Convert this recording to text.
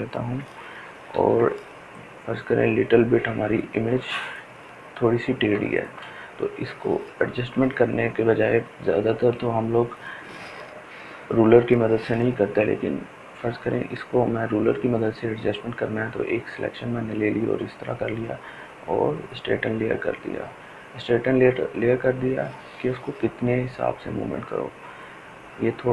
लेता हूँ और फर्स्ट करें लिटिल बिट हमारी इमेज थोड़ी सी टेढ़ी है, तो इसको एडजस्टमेंट करने के बजाय ज़्यादातर तो हम लोग रूलर की मदद से नहीं करते, लेकिन फर्ज करें इसको मैं रूलर की मदद से एडजस्टमेंट करना है तो एक सिलेक्शन मैंने ले ली और इस तरह कर लिया और स्ट्रेटन लेयर कर दिया। स्ट्रेटन लेयर कर दिया कि उसको कितने हिसाब से मूवमेंट करो। ये थोड़ा